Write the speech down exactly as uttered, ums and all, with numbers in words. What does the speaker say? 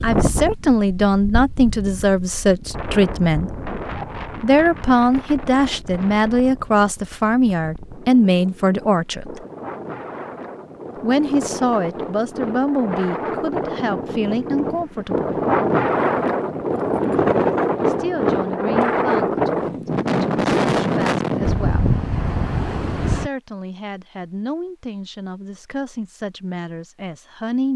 I've certainly done nothing to deserve such treatment." Thereupon he dashed it madly across the farmyard and made for the orchard. When he saw it, Buster Bumblebee couldn't help feeling uncomfortable. Still, Johnny Green clung to it, to the lunch basket as well. He certainly had had no intention of discussing such matters as honey